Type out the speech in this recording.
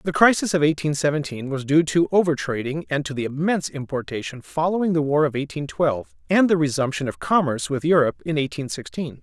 The crisis of 1817 was due to overtrading and to the immense importation following the War of 1812 and the resumption of commerce with Europe in 1816.